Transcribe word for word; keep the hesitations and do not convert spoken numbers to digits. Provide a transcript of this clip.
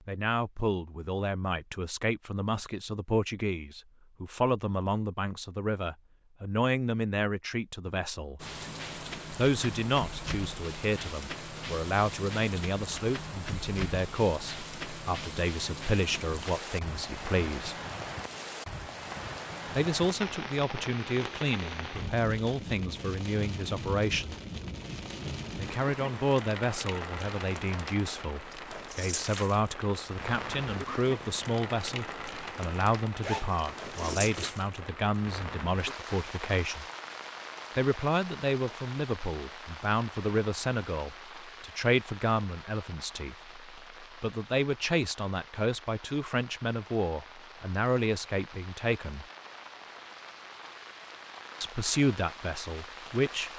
They now pulled with all their might to escape from the muskets of the Portuguese, who followed them along the banks of the river, annoying them in their retreat to the vessel. Those who did not choose to adhere to them were allowed to remain in the other sloop and continued their course, after Davis had pillaged her of what things he pleased. Davis also took the opportunity of cleaning and preparing all things for renewing his operation. They carried on board their vessel whatever they deemed useful, gave several articles to the captain and crew of the small vessel, and allowed them to depart, while they dismounted the guns and demolished the fortification. They replied that they were from Liverpool and bound for the river Senegal to trade for gum and elephant's teeth, but that they were chased on that coast by two French men of war and narrowly escaped being taken. Pursued that vessel, which,